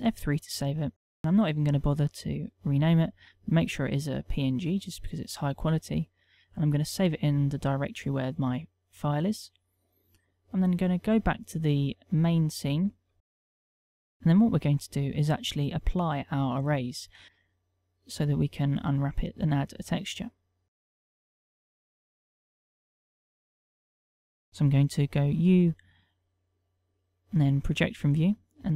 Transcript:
F3 to save it. I'm not even going to bother to rename it. Make sure it is a PNG just because it's high quality. And I'm going to save it in the directory where my file is. I'm then going to go back to the main scene. And then what we're going to do is actually apply our arrays so that we can unwrap it and add a texture. So I'm going to go U and then project from view, and